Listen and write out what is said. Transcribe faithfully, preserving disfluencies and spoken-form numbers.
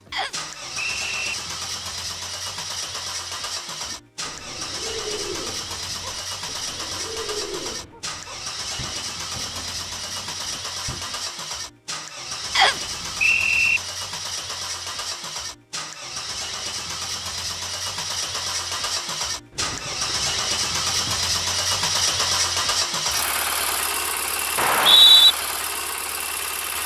(no speech)